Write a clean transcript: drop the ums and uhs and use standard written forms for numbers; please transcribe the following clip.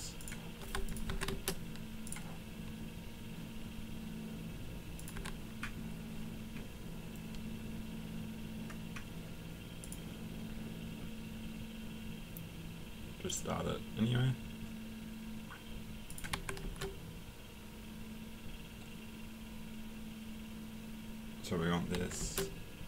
Just start it anyway. So we want this